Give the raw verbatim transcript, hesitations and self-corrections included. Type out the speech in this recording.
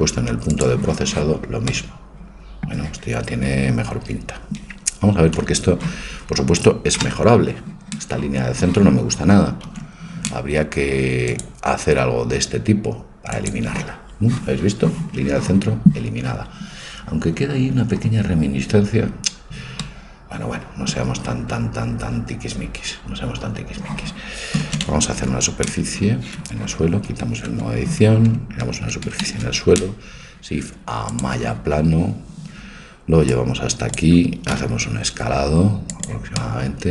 Puesto en el punto de procesado, lo mismo. Bueno, esto ya tiene mejor pinta. Vamos a ver, porque esto, por supuesto, es mejorable. Esta línea de centro no me gusta nada. Habría que hacer algo de este tipo para eliminarla. ¿Habéis visto? Línea de centro eliminada. Aunque queda ahí una pequeña reminiscencia. Bueno, bueno, no seamos tan, tan, tan, tan tiquismiquis. No seamos tan tiquismiquis. Vamos a hacer una superficie en el suelo. Quitamos el modo edición. Miramos una superficie en el suelo. Shift a malla plano. Lo llevamos hasta aquí. Hacemos un escalado aproximadamente.